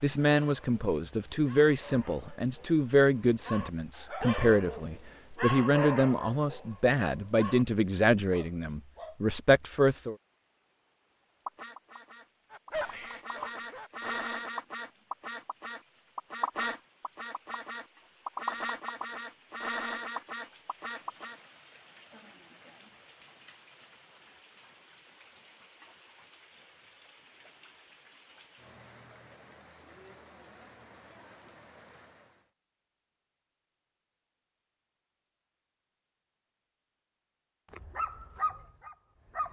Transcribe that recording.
This man was composed of two very simple and two very good sentiments, comparatively, but he rendered them almost bad by dint of exaggerating them: respect for authority.